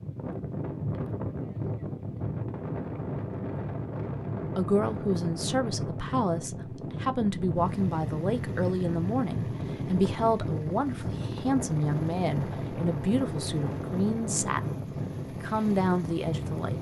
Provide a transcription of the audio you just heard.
A girl who was in service at the palace happened to be walking by the lake early in the morning and beheld a wonderfully handsome young man in a beautiful suit of green satin come down to the edge of the lake.